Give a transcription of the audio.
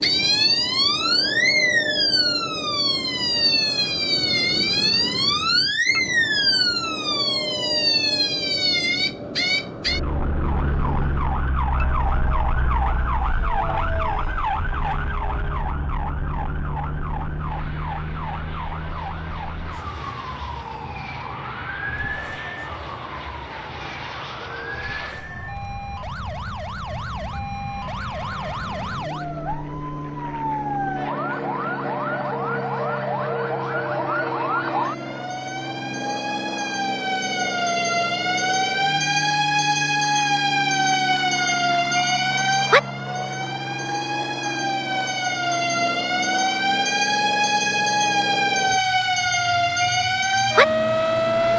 (no speech)